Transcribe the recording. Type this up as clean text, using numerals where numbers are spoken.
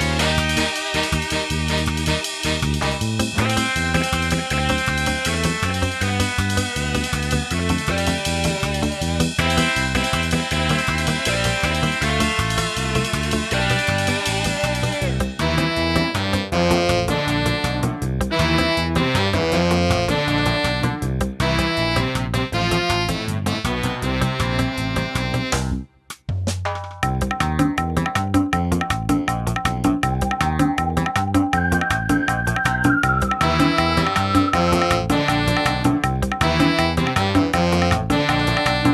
(no speech)